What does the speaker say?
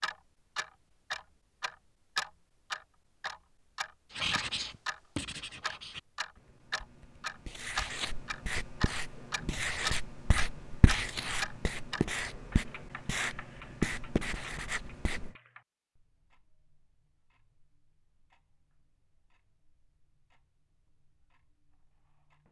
(no speech)